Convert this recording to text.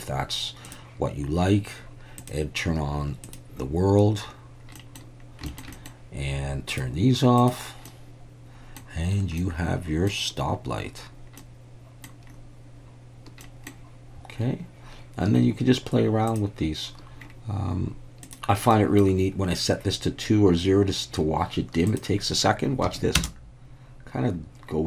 if that's what you like, and turn on the world and turn these off, and you have your stoplight. Okay, and then you can just play around with these. I find it really neat when I set this to 2 or 0 just to watch it dim. It takes a second. Watch this. Kind of go